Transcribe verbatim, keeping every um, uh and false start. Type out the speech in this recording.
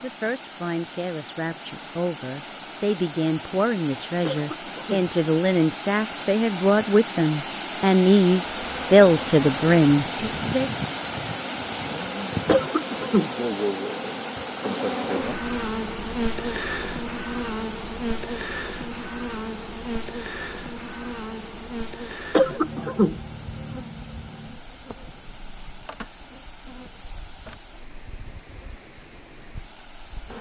The first fine careless rapture over, they began pouring the treasure into the linen sacks they had brought with them, and these filled to the brim. They whoa, whoa, whoa. Comme ça, je fais pas.